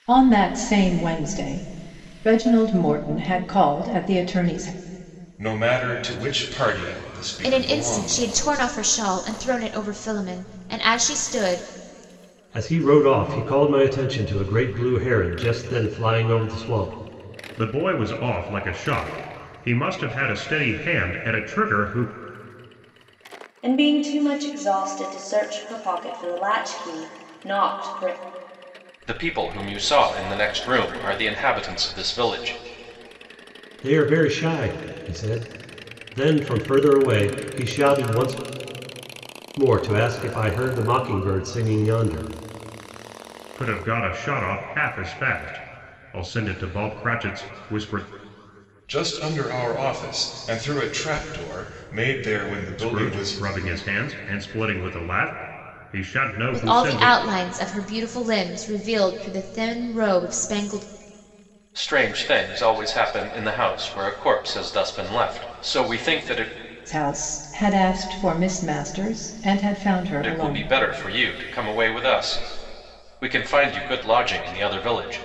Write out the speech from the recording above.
On that same Wednesday Reginald Morton had called at the attorney's house. No matter to which party the speaker belonged. In an instant she had torn off her shawl and thrown it over Philemon, and as she stood... As he rode off, he called my attention to a great blue heron just then flying over the swamp. The boy was off like a shot. He must have had a steady hand and a trigger who... And being too much exhausted to search her pocket for the latchkey, knocked. The people whom you saw in the next room are the inhabitants of this village. They are very shy, he said. Then, from further away, he shouted once more to ask if I heard the mockingbird singing yonder. Could have got a shot off half as fast. I'll send it to Bob Cratchit's, whispered. Just under our office, and through a trapdoor made there when the building was... rubbing his hands and splitting with a laugh. He shan't know with all the outlines of her beautiful limbs revealed through the thin robe of spangled... Strange things always happen in the house where a corpse has thus been left, so we think that it... House had asked for Miss Masters, and had found her alone. It will be better for you to come away with us. We can find you good lodging in the other village.